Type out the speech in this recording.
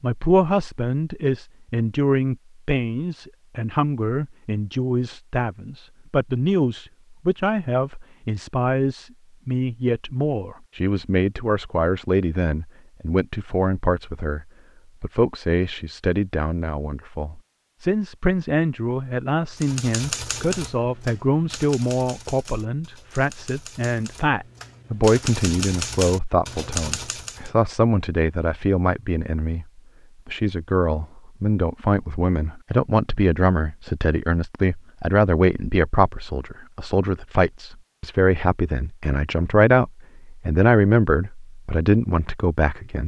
My poor husband is enduring pains, and hunger enjoys taverns. But the news which I have inspires me yet more. She was maid to our squire's lady then, and went to foreign parts with her. But folk say she's steadied down now wonderful. Since Prince Andrew had last seen him, Kutuzov had grown still more corpulent, flaccid, and fat. The boy continued in a slow, thoughtful tone. I saw someone today that I feel might be an enemy. But she's a girl. Men don't fight with women. I don't want to be a drummer, said Teddy earnestly. I'd rather wait and be a proper soldier, a soldier that fights. I was very happy then, and I jumped right out. And then I remembered, but I didn't want to go back again.